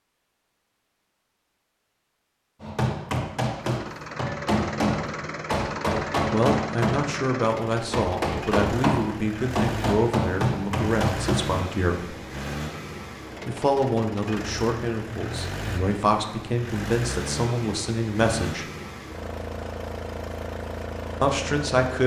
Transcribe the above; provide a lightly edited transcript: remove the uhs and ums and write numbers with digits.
Well, I'm not sure about what I saw, but I believe it would be a good thing to go over there and look around, said Spotted Deer. They followed one another at short intervals, and Gray Fox became convinced that someone was sending a message. How strange I could